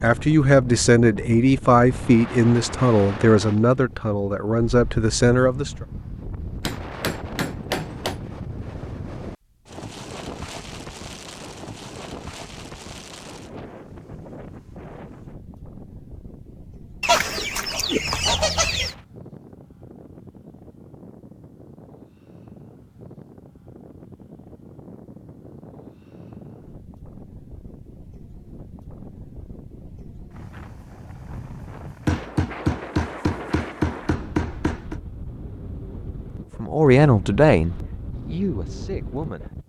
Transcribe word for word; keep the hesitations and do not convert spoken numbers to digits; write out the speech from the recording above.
After you have descended eighty-five feet in this tunnel, there is another tunnel that runs up to the center of the structure. Oriental to Dane, you a sick woman.